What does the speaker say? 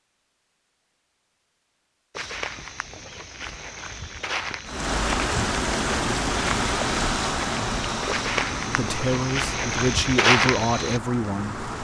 The terrors with which he overawed everyone